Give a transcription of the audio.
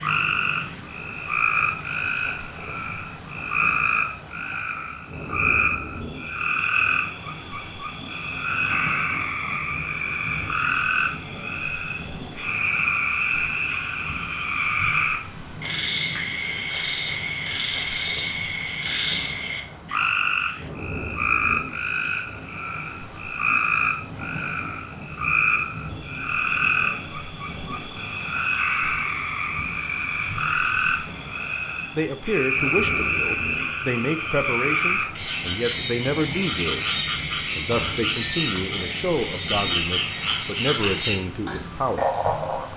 They appear to wish to build, they make preparations, and yet they never do build, and thus they continue in a show of godliness, but never attain to its power.